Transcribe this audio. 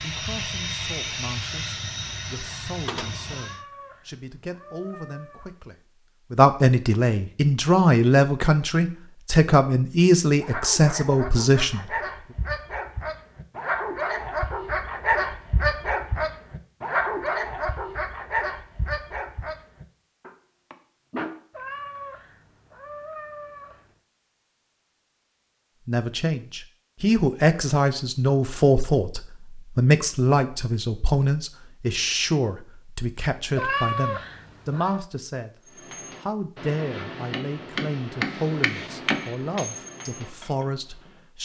In crossing salt marshes, your sole concern should be to get over them quickly, without any delay. In dry, level country, take up an easily accessible position. Never change. He who exercises no forethought but makes light of his opponents is sure to be captured by them. The master said, "How dare I lay claim to holiness or love of a forest